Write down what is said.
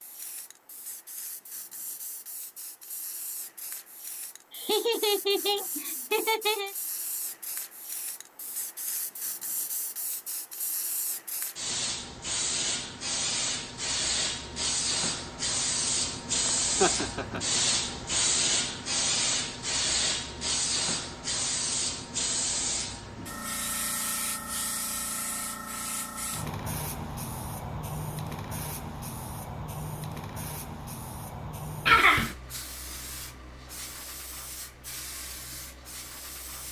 (no speech)